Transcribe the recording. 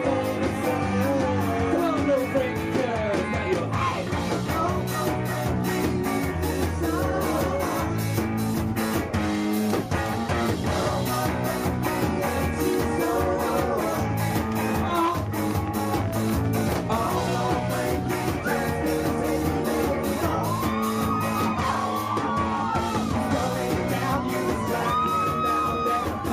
(no speech)